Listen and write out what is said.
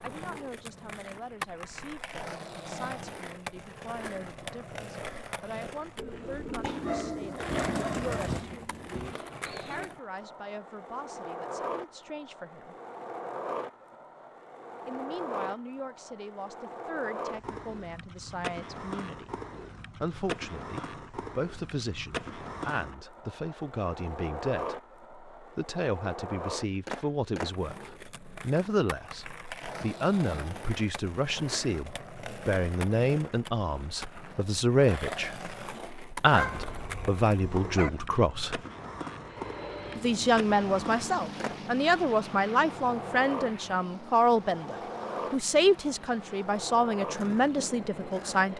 I did not know just how many letters I received from the science community before I noted the difference, but I have learned from the third month of the statement, characterized by a verbosity that sounded strange for him. In the meanwhile, New York City lost a third technical man to the science community. Unfortunately, both the physician and the faithful guardian being dead, the tale had to be received for what it was worth. Nevertheless, the unknown produced a Russian seal bearing the name and arms of the Tsarevich and a valuable jeweled cross. These young men was myself, and the other was my lifelong friend and chum, Carl Bender, who saved his country by solving a tremendously difficult scientific